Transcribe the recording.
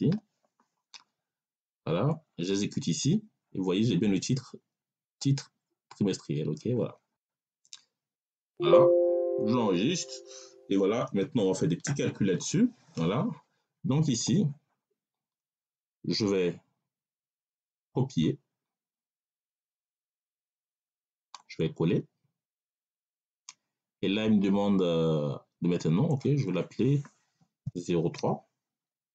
ici. Voilà, j'exécute ici. Et vous voyez, j'ai bien le titre trimestriel. OK, voilà. Voilà, j'enregistre. Et voilà, maintenant, on va faire des petits calculs là-dessus. Voilà. Donc ici, je vais copier. Je vais coller. Et là, il me demande de mettre un nom. OK, je vais l'appeler 03.